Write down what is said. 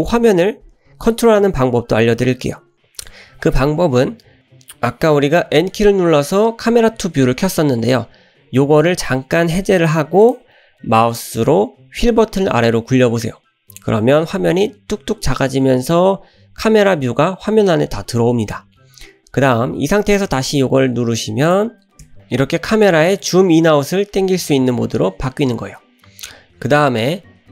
화면을 컨트롤하는 방법도 알려드릴게요. 그 방법은 아까 우리가 N키를 눌러서 카메라 투 뷰를 켰었는데요. 요거를 잠깐 해제를 하고 마우스로 휠 버튼을 아래로 굴려보세요. 그러면 화면이 뚝뚝 작아지면서 카메라 뷰가 화면 안에 다 들어옵니다. 그 다음 이 상태에서 다시 요걸 누르시면 이렇게 카메라의 줌 인아웃을 당길 수 있는 모드로 바뀌는 거예요. 그 다음에